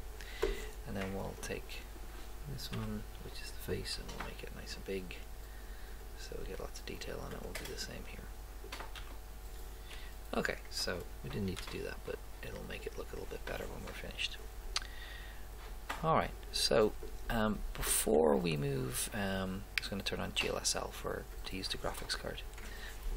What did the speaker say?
And then we'll take this one, which is the face, and we'll make it nice and big so we get lots of detail on it. We'll do the same here. Okay, so we didn't need to do that, but it'll make it look a little bit better when we're finished. Alright, so before we move, I'm just going to turn on GLSL to use the graphics card.